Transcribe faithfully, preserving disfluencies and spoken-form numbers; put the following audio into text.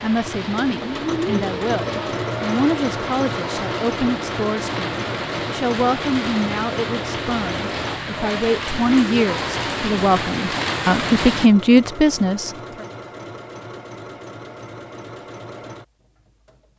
I must save money, and I will, and one of those colleges shall open its doors for me, shall welcome whom now it would spurn, if I wait twenty years for the welcome. Uh, it became Jude's business